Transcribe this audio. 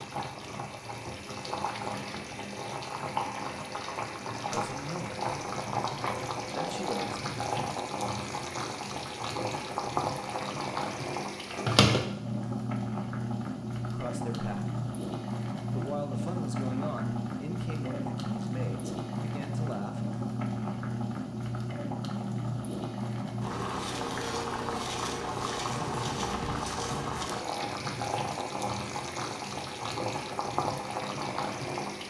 Across their path. But while the fun was going on, in came one of the king's maids and began to laugh.